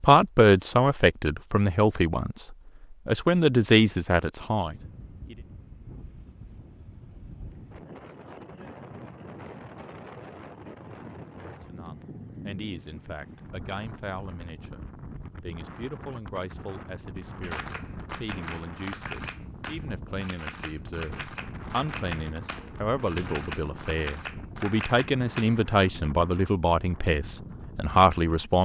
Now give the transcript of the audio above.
Part birds so affected from the healthy ones, as when the disease is at its height. To none, and is, in fact, a game fowl in miniature, being as beautiful and graceful as it is spirited. Feeding will induce this, even if cleanliness be observed. Uncleanliness, however liberal the bill of fare, will be taken as an invitation by the little biting pests, and heartily responded